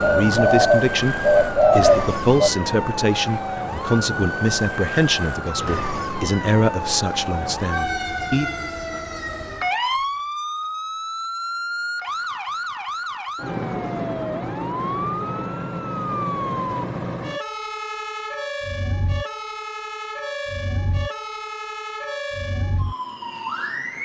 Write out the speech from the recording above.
The reason of this conviction is that the false interpretation and consequent misapprehension of the gospel is an error of such long standing.